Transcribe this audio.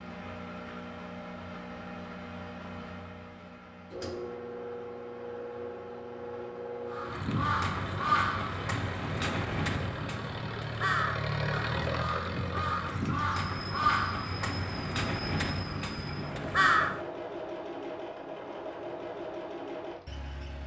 (no speech)